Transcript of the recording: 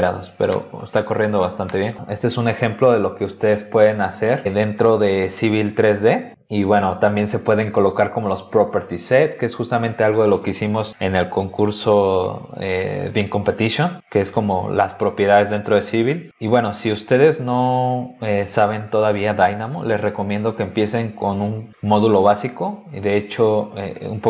grados, pero está corriendo bastante bien. Este es un ejemplo de lo que ustedes pueden hacer dentro de Civil 3D. Y bueno, también se pueden colocar como los property set, que es justamente algo de lo que hicimos en el concurso BIM Competition, que es como las propiedades dentro de Civil. Y bueno, si ustedes no saben todavía Dynamo, les recomiendo que empiecen con un módulo básico. Y de hecho, un poco